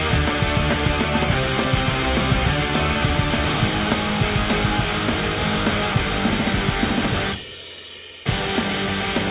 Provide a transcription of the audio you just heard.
(no speech)